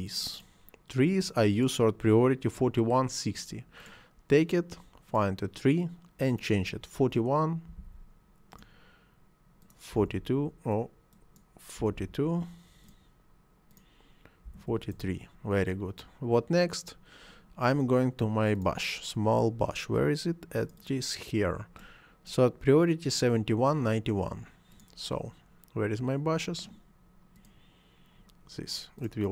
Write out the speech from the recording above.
Trees, I use sort priority 4160. Take it, find a tree and change it. 41, 42, or 42, 43. Very good. What next? I'm going to my bush, small bush. Where is it? It is here. Sort priority 7191. So where is my bushes? This. It will